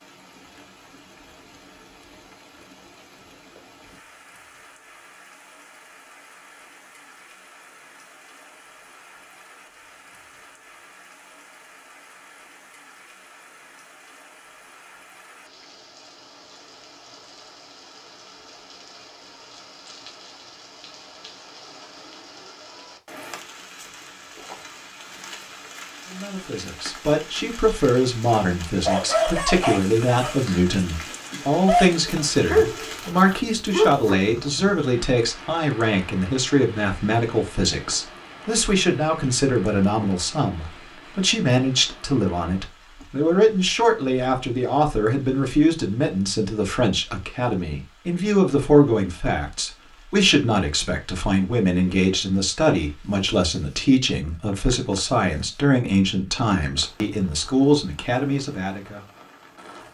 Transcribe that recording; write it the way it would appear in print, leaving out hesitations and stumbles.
Physics, but she prefers modern physics, particularly that of Newton. All things considered, the Marquise du Châtelet deservedly takes high rank in the history of mathematical physics. This we should now consider but a nominal sum, but she managed to live on it. They were written shortly after the author had been refused admittance into the French Academy. In view of the foregoing facts, we should not expect to find women engaged in the study, much less in the teaching, of physical science during ancient times, in the schools and academies of Attica.